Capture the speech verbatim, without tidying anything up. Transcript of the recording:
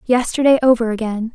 yesterday over again.